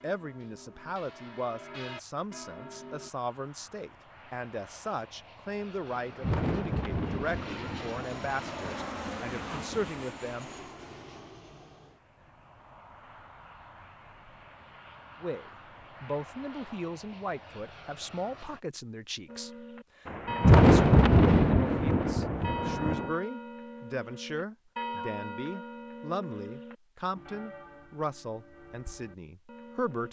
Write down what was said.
every municipality was, in some sense, a sovereign state, and as such claimed the right of communicating directly with foreign ambassadors and of concerting with them Way. Both Nimbleheels and Whitefoot have small pockets in their cheeks. Nimbleheels, Shrewsbury, Devonshire, Danby, Lumley, Compton, Russell, and Sydney. Herbert